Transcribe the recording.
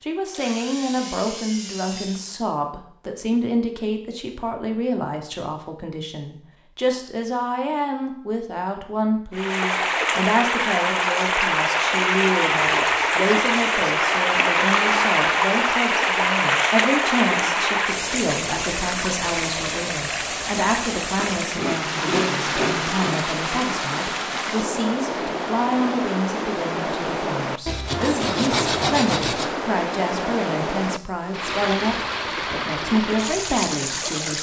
She was singing in a broken, drunken sob that seemed to indicate that she partly realized her awful condition. "Just as I am, without one plea." And as the carriage rolled past, she leered at it, raising her face so that Virginia saw it very close to her own. Every chance she could steal after practice hours were over, and after the clamorous American boys, being calm enough and satisfied, was seized to fly on the wings of the wind to the corners. "Isn't he splendid?" cried Jasper in intense pride, swelling up. "It makes me feel very badly to see her